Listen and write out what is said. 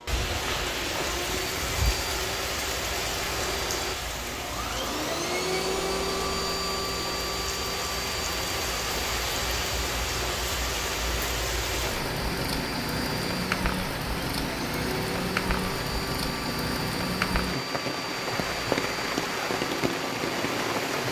(no speech)